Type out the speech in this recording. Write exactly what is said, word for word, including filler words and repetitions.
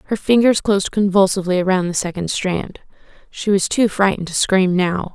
Her fingers closed convulsively around the second strand. She was too frightened to scream now.